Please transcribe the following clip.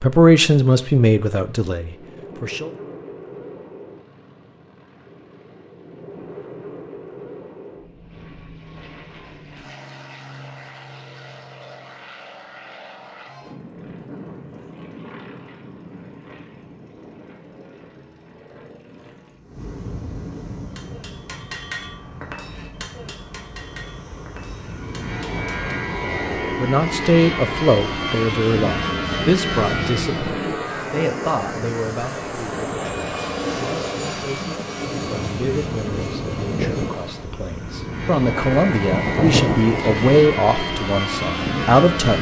Preparations must be made without delay, for would not stay afloat for very long. This brought discipline. They had thought they were about to leave the trees, from vivid memories of nature across the plains. On the Columbia, we should be away off to one side, out of touch